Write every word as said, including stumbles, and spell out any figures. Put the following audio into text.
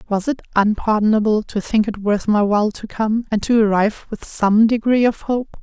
Was it unpardonable to think it worth my while to come, and to arrive with some degree of hope?